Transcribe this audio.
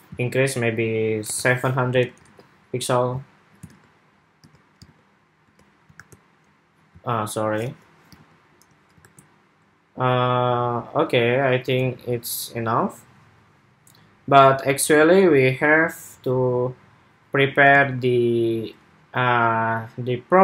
increase maybe 700 pixel. Sorry. Okay, I think it's enough, but actually we have to prepare the